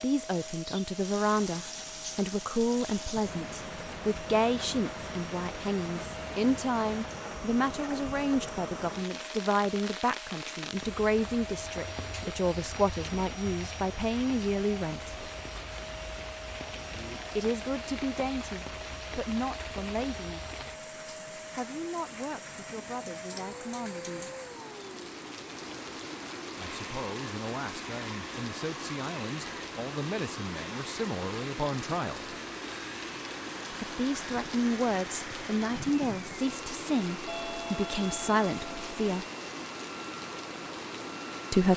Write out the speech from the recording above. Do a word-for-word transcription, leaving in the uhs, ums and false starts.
These opened onto the veranda, and were cool and pleasant, with gay chintz and white hangings. In time the matter was arranged by the government's dividing the back country into grazing districts, which all the squatters might use by paying a yearly rent. It is good to be dainty, but not from laziness. Have you not worked with your brothers as I commanded you? I suppose in Alaska and in the South Sea Islands all the medicine men were similarly upon trial. At these threatening words the nightingale ceased to sing and became silent with fear. To her